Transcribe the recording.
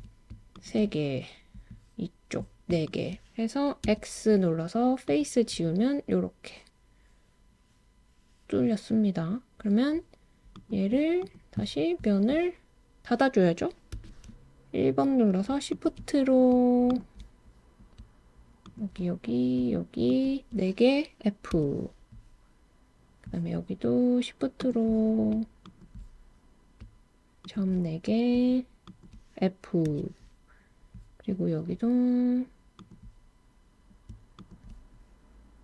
3개, 이쪽 4개 해서 X 눌러서 페이스 지우면 요렇게 뚫렸습니다. 그러면 얘를 다시 면을 닫아줘야죠. 1번 눌러서 Shift로 여기 4개 F, 그 다음에 여기도 Shift로 점 4개 F, 그리고 여기도